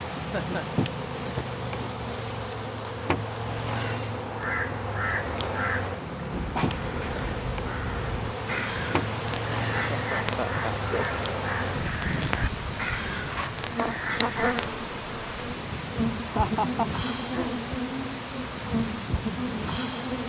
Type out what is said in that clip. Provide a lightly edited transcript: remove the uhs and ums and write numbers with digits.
(no speech)